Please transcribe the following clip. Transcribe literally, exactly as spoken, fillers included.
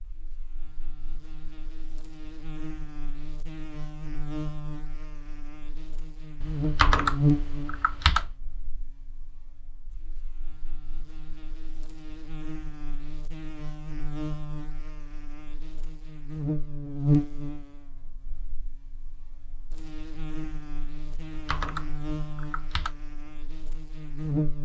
(no speech)